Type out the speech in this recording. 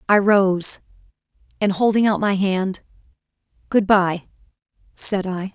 I rose, and holding out my hand, "Goodbye," said I.